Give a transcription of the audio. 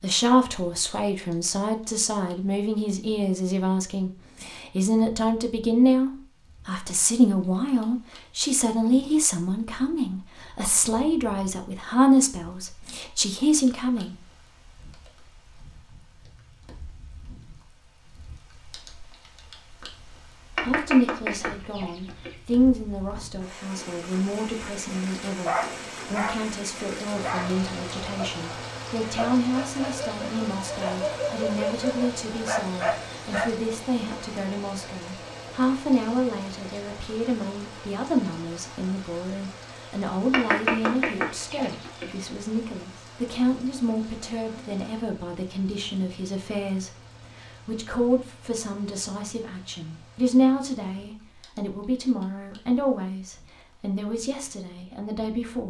The shaft horse swayed from side to side, moving his ears as if asking, "Isn't it time to begin now?" After sitting a while, she suddenly hears someone coming. A sleigh drives up with harness bells. She hears him coming. After Nicholas had gone, things in the Rostov household were more depressing than ever, and the Countess felt ill from mental agitation. Their townhouse in the state near Moscow had inevitably to be sold, and for this they had to go to Moscow. Half an hour later there appeared among the other mummers in the ballroom an old lady in a hooped skirt. This was Nicholas. The Count was more perturbed than ever by the condition of his affairs, which called for some decisive action. It is now today, and it will be tomorrow, and always, and there was yesterday, and the day before.